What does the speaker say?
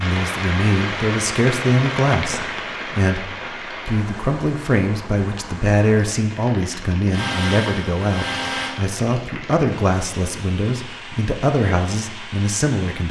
Amazed at her maid, there was scarcely any glass, and through the crumbling frames by which the bad air seemed always to come in and never to go out, I saw through other glassless windows into other houses in a similar condition.